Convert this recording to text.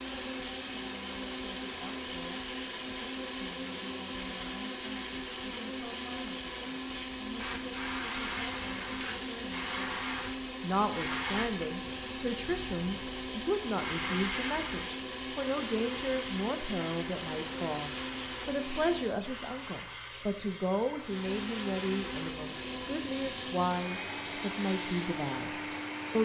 Thank you also. Because for me, we have our own within 12 months. And it's because it's important to secure himself. Notwithstanding, Sir Tristram would not refuse the message, for no danger nor peril that might fall, for the pleasure of his uncle. But to go he made him ready in the most goodliest wise that might be devised.